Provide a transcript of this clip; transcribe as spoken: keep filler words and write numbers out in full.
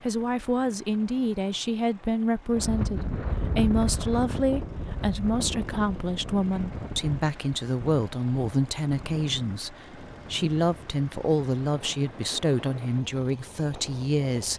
His wife was, indeed, as she had been represented, a most lovely and most accomplished woman. Him back into the world on more than ten occasions. She loved him for all the love she had bestowed on him during thirty years.